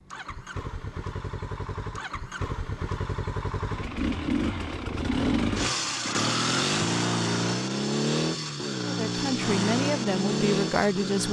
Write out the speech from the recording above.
Many of them would be regarded as